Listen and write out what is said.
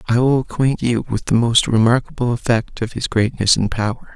I will acquaint you with the most remarkable effect of his greatness and power.